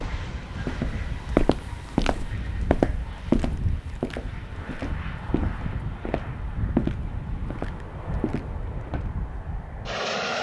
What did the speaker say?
(no speech)